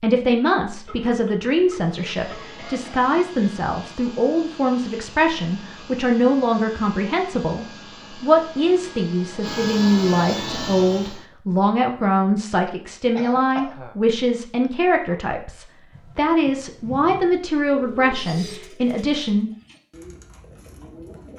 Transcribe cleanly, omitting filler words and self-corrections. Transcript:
And if they must, because of the dream censorship, disguise themselves through old forms of expression which are no longer comprehensible, what is the use of giving new life to old, long outgrown psychic stimuli, wishes, and character types? That is why the material regression, in addition